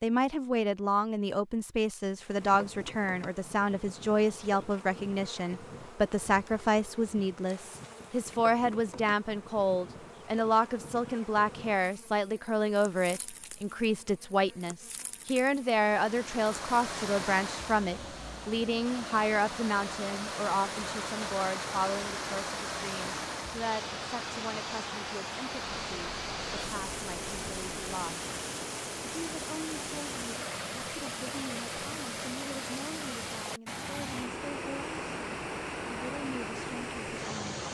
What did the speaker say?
They might have waited long in the open spaces for the dog's return or the sound of his joyous yelp of recognition, but the sacrifice was needless. His forehead was damp and cold, and a lock of silken black hair, slightly curling over it, increased its whiteness. Here and there, other trails crossed it or branched from it, leading higher up the mountain or off into some gorge following the course of the stream, so that, except to one accustomed to its intricacy, the path might easily be lost. If you had only told me, I could have given you my promise, and you would have known he was dying and spared him and saved your life. I little knew the strength of his arm,